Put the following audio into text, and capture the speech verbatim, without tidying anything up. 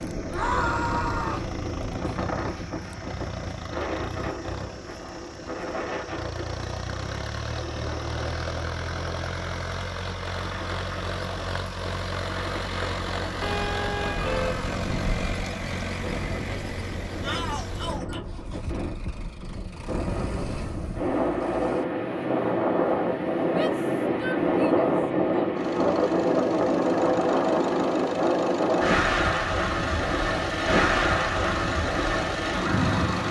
(no speech)